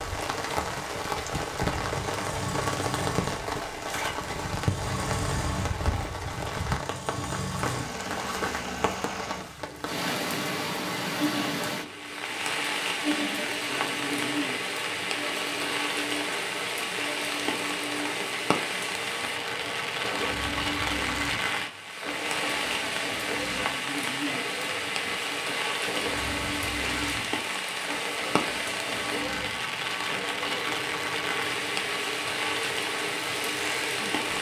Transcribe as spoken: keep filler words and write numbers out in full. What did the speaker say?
(no speech)